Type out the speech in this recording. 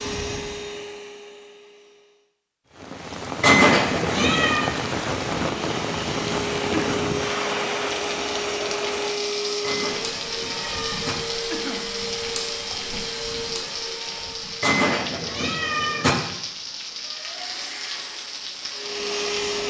(no speech)